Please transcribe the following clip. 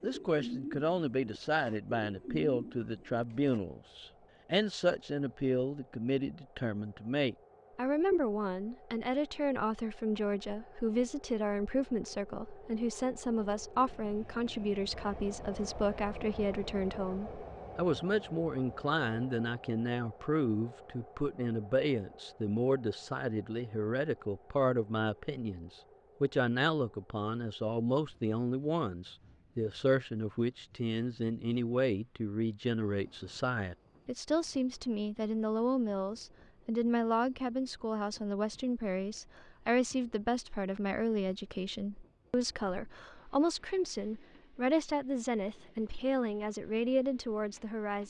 This question could only be decided by an appeal to the tribunals, and such an appeal the committee determined to make. I remember one, an editor and author from Georgia, who visited our improvement circle and who sent some of us offering contributors copies of his book after he had returned home. I was much more inclined than I can now prove to put in abeyance the more decidedly heretical part of my opinions, which I now look upon as almost the only ones, the assertion of which tends in any way to regenerate society. It still seems to me that in the Lowell Mills, and in my log cabin schoolhouse on the western prairies, I received the best part of my early education. Rose color, almost crimson, reddest at the zenith and paling as it radiated towards the horizon.